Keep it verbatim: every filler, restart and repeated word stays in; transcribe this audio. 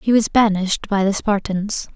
He was banished by the Spartans.